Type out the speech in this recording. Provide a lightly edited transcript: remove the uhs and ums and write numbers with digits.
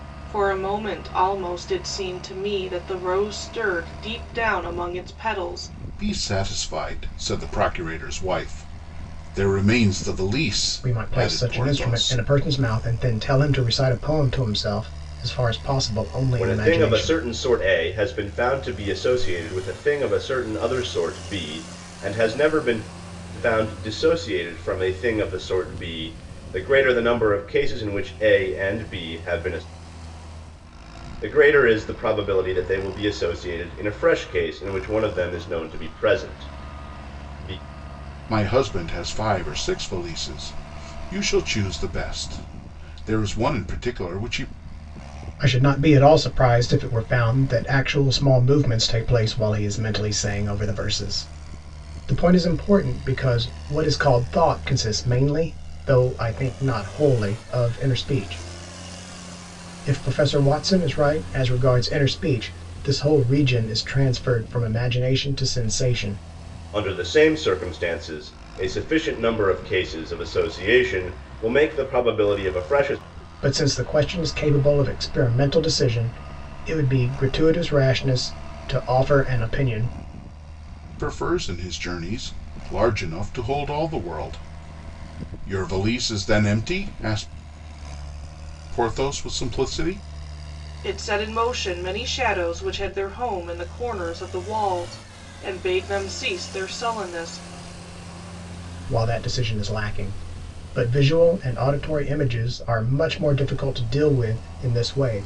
For a moment almost it seemed to me that the rose stirred deep down among its petals. "Be satisfied," said the procurator's wife. "There remains the valise." We might place such an instrument in a person's mouth and then tell him to recite a poem to himself, as far as possible only in imagination. When a thing of a certain sort A has been found to be associated with a thing of a certain other sort B, and has never been found dissociated from a thing of the sort B, the greater the number of cases in which A and B have been the greater is the probability that they will be associated in a fresh case in which one of them is known to be present. B. My husband has 5 or 6 valises. You shall choose the best. There is one in particular which you... I should not be at all surprised if it were found that actual small movements take place while he is mentally saying over the verses. The point is important because what is called thought consists mainly, though I think not wholly, of inner speech. If Professor Watson is right as regards inner speech, this whole region is transferred from imagination to sensation. Under the same circumstances, a sufficient number of cases of association will make the probability of a fresh... But since the question is capable of experimental decision, it would be gratuitous rashness to offer an opinion. Prefers in his journeys, large enough to hold all the world. Your valise is then empty? Asked Porthos with simplicity. It set in motion many shadows which had their home in the corners of the walls, and bade them cease their sullenness. While that decision is lacking. But visual and auditory images are much more difficult to deal with in this way.